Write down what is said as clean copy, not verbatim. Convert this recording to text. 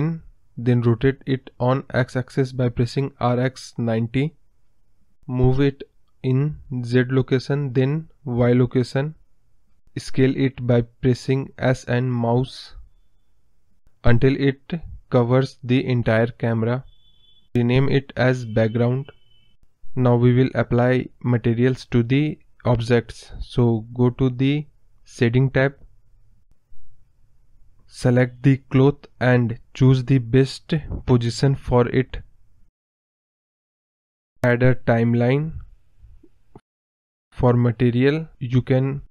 then rotate it on x-axis by pressing RX90. Move it in Z location, then Y location. Scale it by pressing S and mouse until it covers the entire camera. Rename it as background. Now we will apply materials to the objects. So go to the shading tab, select the cloth and choose the best position for it. Add a timeline. For material, you can